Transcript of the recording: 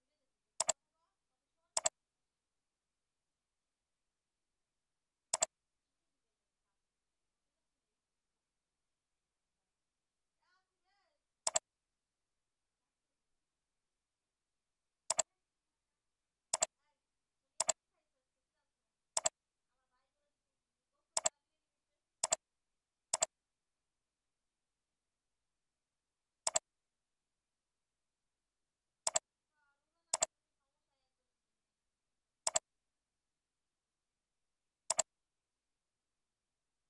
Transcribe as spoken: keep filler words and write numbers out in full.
(no speech)